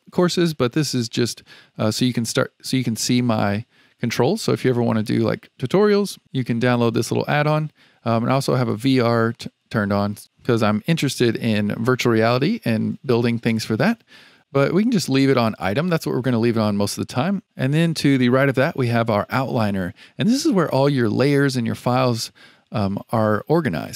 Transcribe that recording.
courses, but this is just so you can see my controls. So if you ever want to do like tutorials, you can download this little add-on. And I also have a VR turned on because I'm interested in virtual reality and building things for that. But we can just leave it on item. That's what we're going to leave it on most of the time. And then to the right of that, we have our outliner. And this is where all your layers and your files are organized.